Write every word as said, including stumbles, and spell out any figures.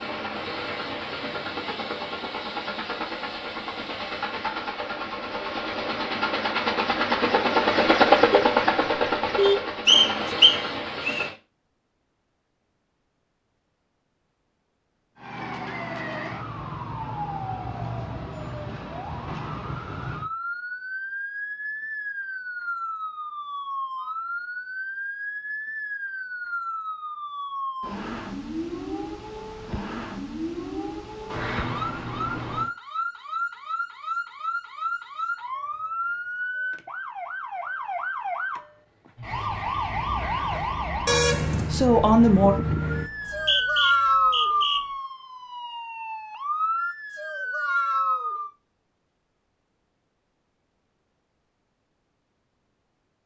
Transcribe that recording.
So on the more